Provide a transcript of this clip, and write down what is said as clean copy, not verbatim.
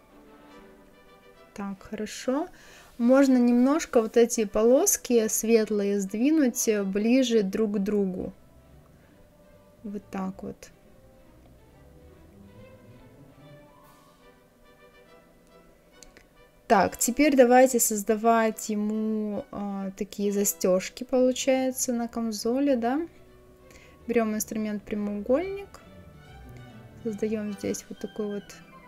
Так, хорошо. Можно немножко вот эти полоски светлые сдвинуть ближе друг к другу. Вот так вот. Так, теперь давайте создавать ему такие застежки, получается, на камзоле, да. Берем инструмент прямоугольник, создаем здесь вот такой вот